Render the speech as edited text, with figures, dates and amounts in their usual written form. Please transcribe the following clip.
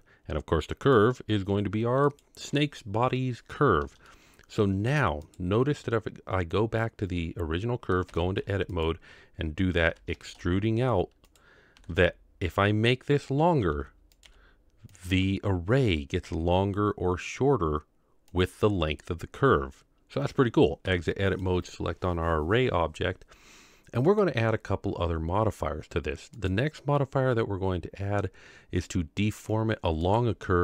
And of course the curve is going to be our snake's body's curve. So now notice that if I go back to the original curve, go into edit mode and do that extruding out, that if I make this longer, the array gets longer or shorter with the length of the curve. So that's pretty cool. Exit edit mode, select on our array object, and we're going to add a couple other modifiers to this. The next modifier that we're going to add is to deform it along a curve